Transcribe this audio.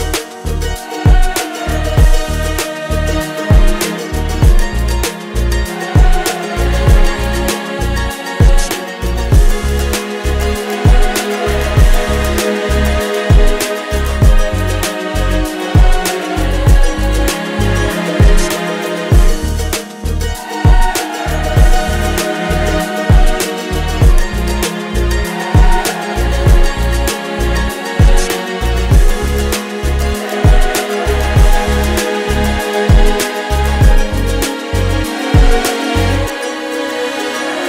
(no speech)